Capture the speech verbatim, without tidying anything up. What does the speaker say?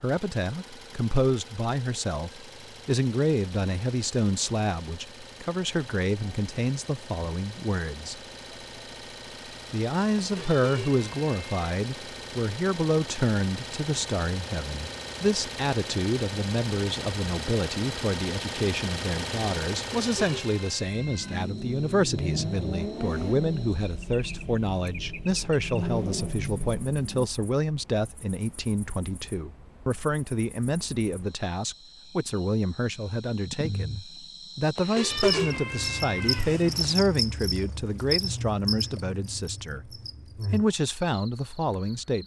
Her epitaph, composed by herself, is engraved on a heavy stone slab which covers her grave and contains the following words: "The eyes of her who is glorified were here below turned to the starry heaven." This attitude of the members of the nobility toward the education of their daughters was essentially the same as that of the universities of Italy toward women who had a thirst for knowledge. Miss Herschel held this official appointment until Sir William's death in eighteen twenty-two. Referring to the immensity of the task which Sir William Herschel had undertaken, that the vice president of the society paid a deserving tribute to the great astronomer's devoted sister, in which is found the following statement.